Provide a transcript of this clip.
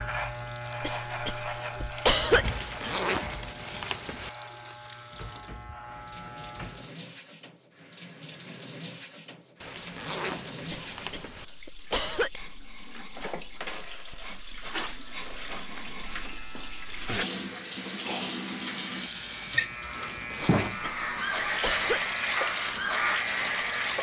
(no speech)